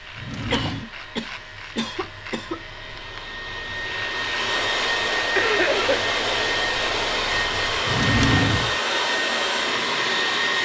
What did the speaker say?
(no speech)